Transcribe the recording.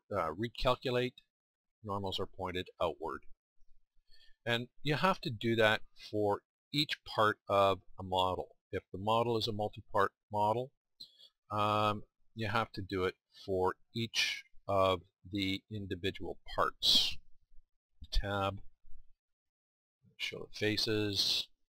recalculate, normals are pointed outward. And you have to do that for each part of a model. If the model is a multi-part model, you have to do it for each of the individual parts. Tab, show the faces,